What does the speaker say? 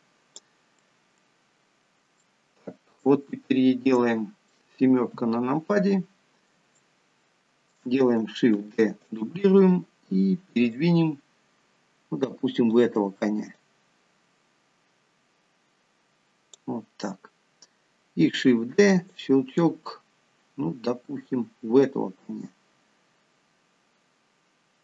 Так, вот теперь и делаем семерка на нампаде. Делаем Shift-D, дублируем и передвинем, ну, допустим, в этого коня. Вот так. И Shift-D, щелчок, ну, допустим, в этого коня.